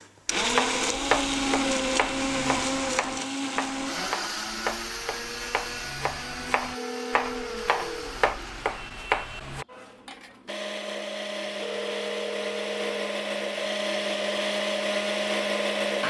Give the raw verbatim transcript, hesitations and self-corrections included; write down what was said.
(no speech)